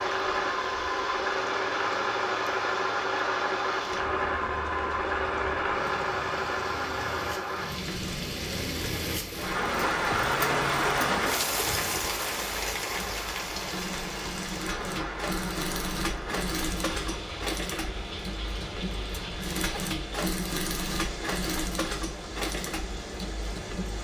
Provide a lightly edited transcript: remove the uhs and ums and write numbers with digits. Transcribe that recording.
(no speech)